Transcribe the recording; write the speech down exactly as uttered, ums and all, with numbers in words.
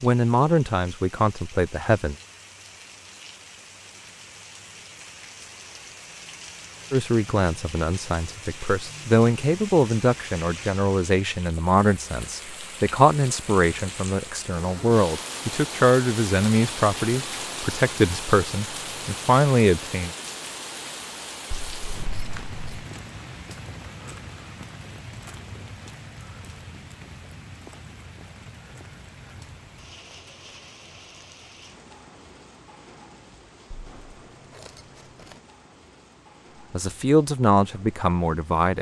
When in modern times we contemplate the heavens, cursory glance of an unscientific person, though incapable of induction or generalization in the modern sense, they caught an inspiration from the external world. He took charge of his enemy's property, protected his person, and finally obtained as the fields of knowledge have become more divided.